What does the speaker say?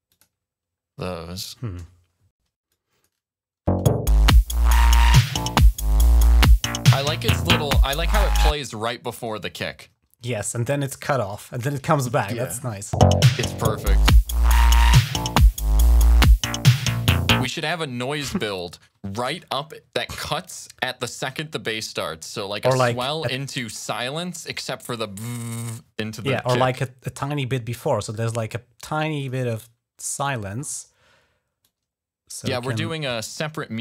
those. I like its little, I like how it plays right before the kick. Yes, and then it's cut off, and then it comes back. Yeah. That's nice. It's perfect. We should have a noise build right up that cuts at the second the bass starts. So like a swell into silence, except for the into the kick. Or like a tiny bit before. So there's like a tiny bit of silence. So yeah, we're doing a separate